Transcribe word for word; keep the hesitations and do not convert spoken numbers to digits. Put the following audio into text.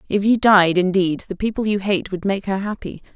If you died indeed, the people you hate would make her happy.